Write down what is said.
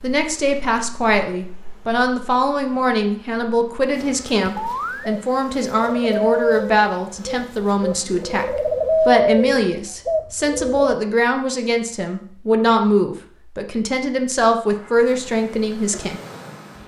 The next day passed quietly, but on the following morning Hannibal quitted his camp and formed his army in order of battle to tempt the Romans to attack. But Aemilius, sensible that the ground was against him, would not move, but contented himself with further strengthening his camp.